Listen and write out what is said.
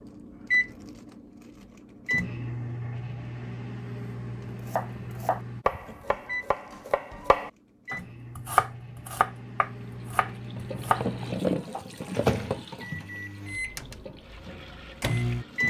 (no speech)